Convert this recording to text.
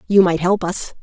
You might help us.